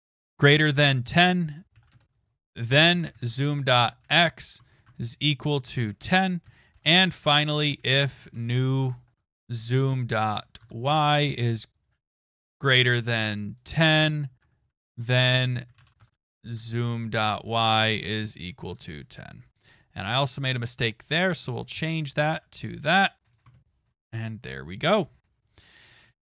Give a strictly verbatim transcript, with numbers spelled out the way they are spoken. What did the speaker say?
greater than ten, then zoom.x is equal to ten. And finally, if new zoom.y is greater than ten, then zoom.y is equal to ten. And I also made a mistake there, so we'll change that to that. And there we go.